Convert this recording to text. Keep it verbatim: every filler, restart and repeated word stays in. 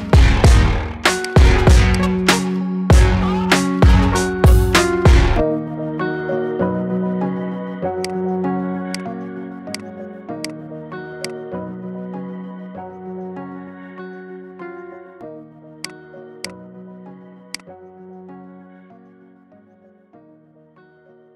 (no speech)